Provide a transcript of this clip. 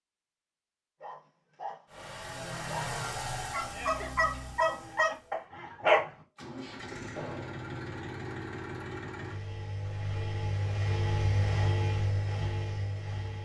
(no speech)